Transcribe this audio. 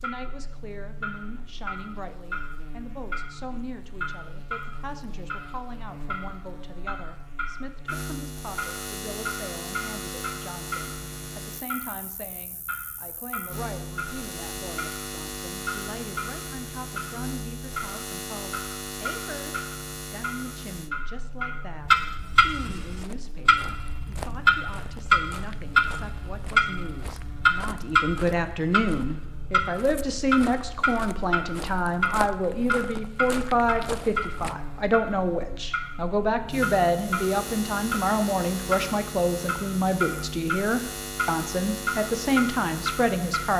The night was clear, the moon shining brightly, and the boats so near to each other that the passengers were calling out from one boat to the other. Smith took from his pocket the bill of sale and handed it to Johnson, at the same time saying, "I claim the right of redeeming that boy, Mr. Johnson." He lighted right on top of Johnny Beaver's house and called, "Papers!" down the chimney, just like that. Being a newspaper, he thought he ought to say nothing except what was news, not even good afternoon. "If I live to see next corn planting time, I will either be 45 or 55. I don't know which. Now go back to your bed and be up in time tomorrow morning to brush my clothes and clean my boots. Do you hear?" Johnson, at the same time spreading his card